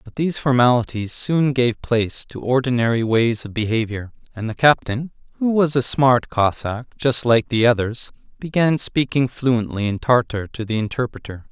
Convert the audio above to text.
But these formalities soon gave place to ordinary ways of behavior, and the captain, who was a smart Cossack, just like the others, began speaking fluently in Tartar to the interpreter.